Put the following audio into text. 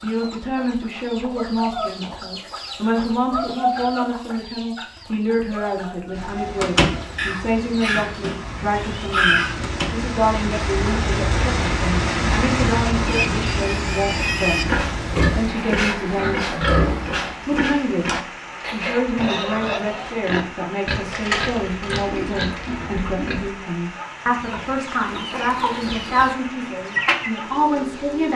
You're determined to show who was master in the house. And when Command could not fall on us from the kennel, he lured her out of it with honeyed words, and sating her roughly, dragged her from the nest. Mrs. Darling left the room to get presents from him, and Mrs. Darling thought this way walked them. Then she gave Mrs. Darling "Look at Henry." She showed him the bright red chair that makes us so cold from all we drink, and crept into his pen. After the first time, after eating 1,000 pieces, and you always give your